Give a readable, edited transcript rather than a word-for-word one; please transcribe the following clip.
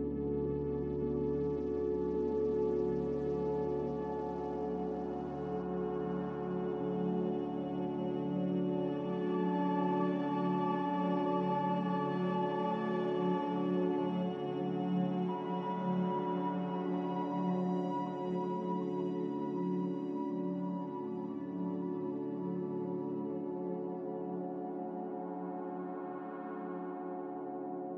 (no speech)